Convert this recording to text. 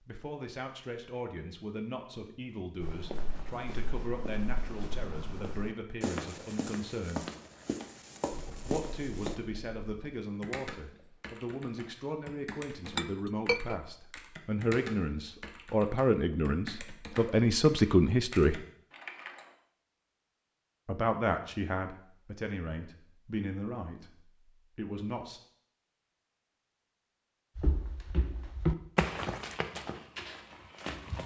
Before this outstretched audience were the knots of evildoers trying to cover up their natural terrors with a brave appearance of unconcern. What too was to be said of the figures on the water, of the woman's extraordinary acquaintance with the remote past, and her ignorance, or apparent ignorance, of any subsequent history? About that she had, at any rate, been in the right. It was not